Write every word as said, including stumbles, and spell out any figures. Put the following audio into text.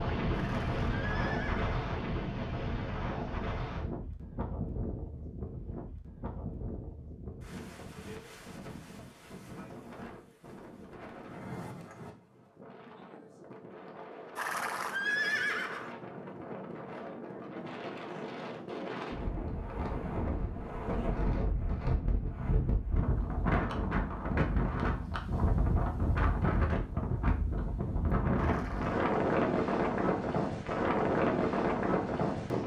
(no speech)